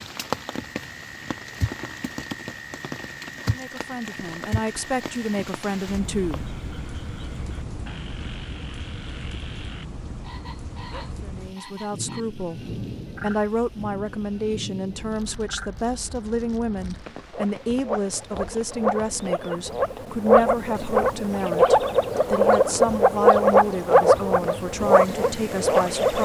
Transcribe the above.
Make a friend of him, and I expect you to make a friend of him too. Without scruple, and I wrote my recommendation in terms which the best of living women and the ablest of existing dressmakers could never have hoped to merit, that he had some vile motive of his own for trying to take us by surprise.